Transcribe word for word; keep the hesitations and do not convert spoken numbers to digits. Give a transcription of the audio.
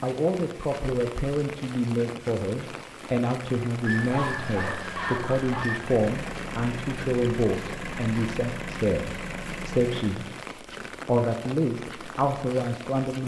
how all the proper parent to be made for her, and after having married her according to form, I took her on board, and we sat there, said she, or at least authorized to understand